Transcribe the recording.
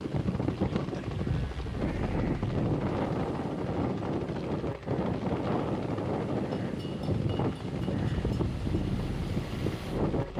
(no speech)